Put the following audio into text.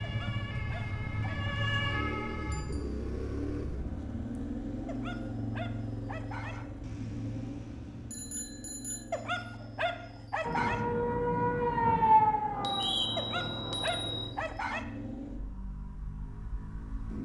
(no speech)